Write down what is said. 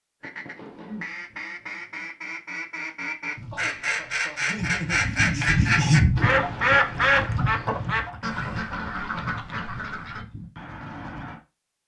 (no speech)